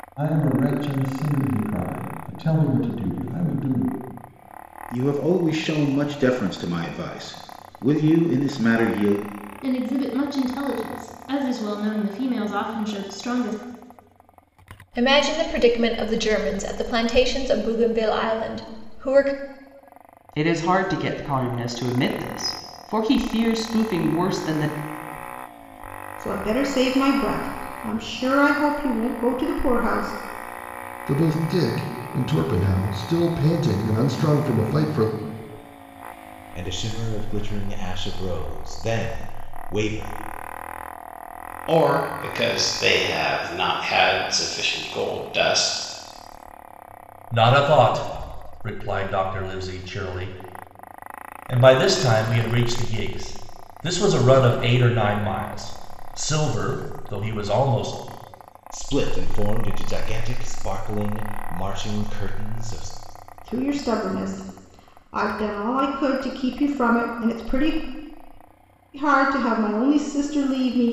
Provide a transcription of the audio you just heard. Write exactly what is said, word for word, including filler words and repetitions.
I am a wretch and a sinner, he cried, but tell me what to do. I will do it. You have always shown much deference to my advice. Will you, in this matter, yield? And exhibit much intelligence. As is well known, the females often show the strongest. Imagine the predicament of the Germans at the plantations of Bougainville Island, who were... It is hard to get the communist to admit this, for he fears spoofing worse than the... So I better save my breath. I'm sure I hope you won't go to the poorhouse. For both Dick and Torpenhow, still panting and unstrung from a fight for... And a shimmer of glittering ash of rose, then wavered. Or because they have not had sufficient gold dust. Not a thought, replied Doctor Livesey cheerily. And by this time we had reached the gigs. This was a run of eight or nine miles. Silver, though he was almost split and formed into gigantic, sparkling, marching curtains of... To your stubbornness. I've done all I could to keep you from it, and it's pretty hard to have my only sister leave me